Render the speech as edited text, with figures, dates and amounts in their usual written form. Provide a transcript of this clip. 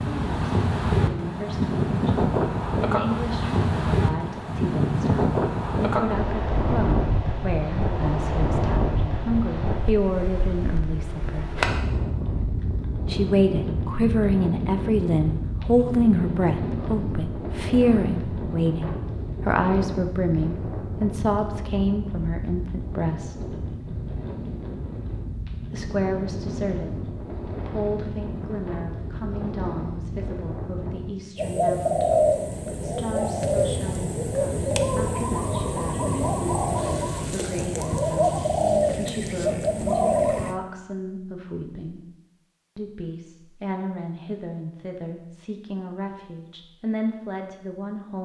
Where, as he was tired and hungry, he ordered an early supper. She waited, quivering in every limb, holding her breath, hoping, fearing, waiting. Her eyes were brimming, and sobs came from her infant breast. The square was deserted. A cold, faint glimmer of coming dawn was visible over the eastern mountains, but the stars still shone in the sky. After that, she bowed her head and she broke into a paroxysm of weeping. To beasts, Anna ran hither and thither, seeking a refuge, and then fled to the one home